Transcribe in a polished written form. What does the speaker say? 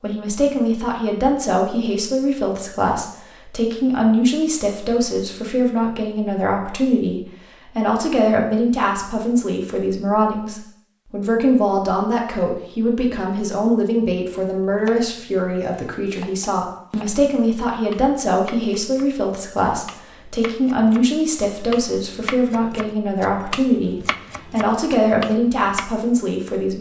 When he mistakenly thought he had done so, he hastily refilled his glass, taking unusually stiff doses for fear of not getting another opportunity, and altogether omitting to ask Puffin's leave for these maraudings. When Verkinval donned that coat, he would become his own living bait for the murderous fury of the creature he sought. When he mistakenly thought he had done so, he hastily refilled his glass, taking unusually stiff doses for fear of not getting another opportunity, and altogether omitting to ask Puffin's leave for these